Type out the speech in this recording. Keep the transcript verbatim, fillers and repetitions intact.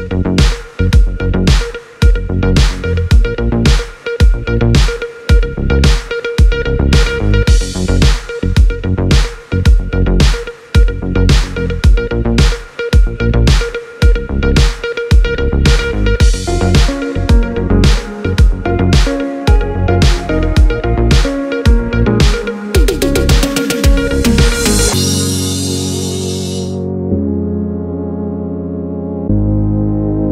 (no speech)